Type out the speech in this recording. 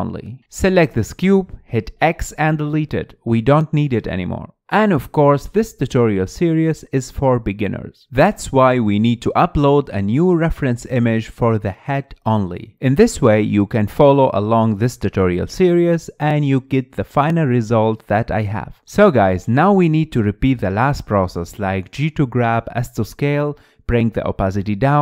only. Select this cube, hit X and delete it. We don't need it anymore. And of course, this tutorial series is for beginners. That's why we need to upload a new reference image for the head only. In this way, you can follow along this tutorial series and you get the final result that I have. So guys, now we need to repeat the last process like G2 grab, S to scale, bring the opacity down,